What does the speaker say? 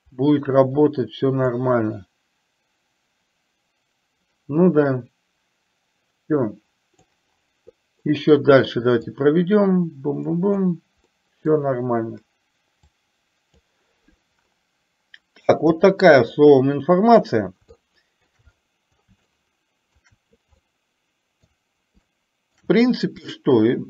будет работать все нормально. Ну да. Все. Еще дальше давайте проведем. Бум-бум-бум. Все нормально. Так, вот такая словом информация. В принципе, что?